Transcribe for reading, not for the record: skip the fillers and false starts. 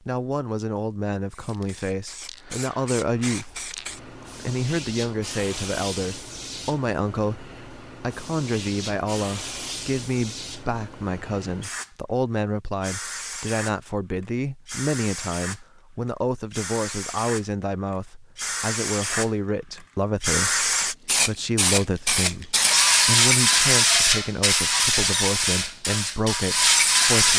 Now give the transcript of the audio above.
Now one was an old man of comely face, and the other a youth. And he heard the younger say to the elder, "O my uncle, I conjure thee by Allah, give me back my cousin." The old man replied, "Did I not forbid thee? Many a time, when the oath of divorce was always in thy mouth, as it were holy writ, loveth her, but she loatheth him." And when he chanced to take an oath of triple divorcement, and broke it, forthwith